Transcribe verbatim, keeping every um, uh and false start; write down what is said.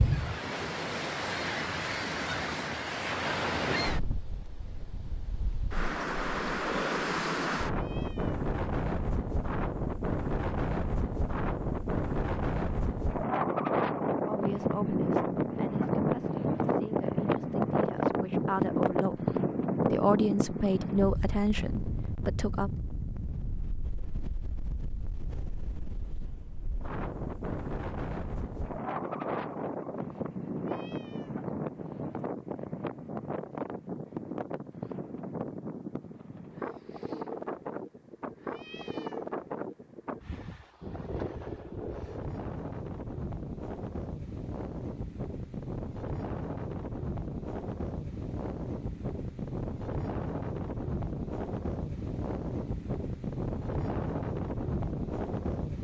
Obvious openness and his capacity to see the interesting details which others overlook. The audience paid no attention, but took up